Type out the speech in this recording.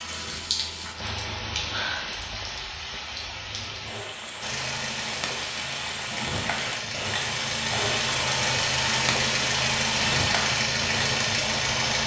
(no speech)